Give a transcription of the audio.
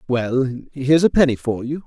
Well, here's a penny for you.